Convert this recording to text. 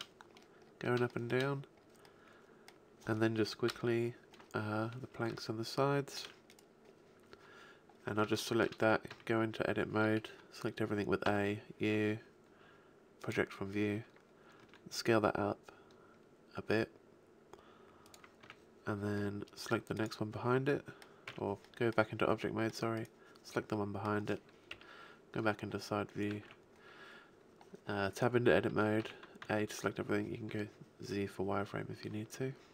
going up and down, and then just quickly the planks on the sides, and I'll just select that, go into edit mode, select everything with A, U, project from view, scale that up a bit, and then select the next one behind it, or go back into object mode, sorry, select the one behind it, go back into side view, tab into edit mode, A to select everything, you can go Z for wireframe if you need to.